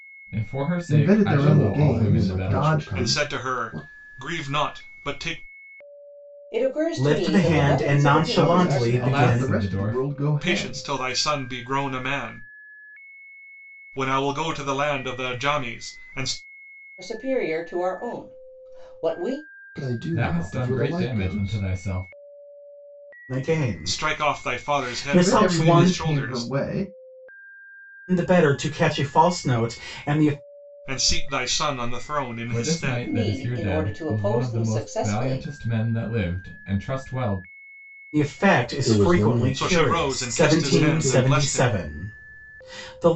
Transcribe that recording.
And for her sake I shall know all who is the better. And said to her, Grieve not, but take... It occurs to lift the hand and nonchalantly begin. Patience till thy son be grown a man. When I will go to the land of the Jamis and... superior to our own. What we... Thou hast done great damage unto thyself. Again. Strike off thy father's head between his shoulders. The better to catch a false note and seat thy son on the throne in his stead. In order to oppose them successfully. Valiantest men that lived, and trust well. The effect is frequently curious. So she rose and kissed his hands and blessed him.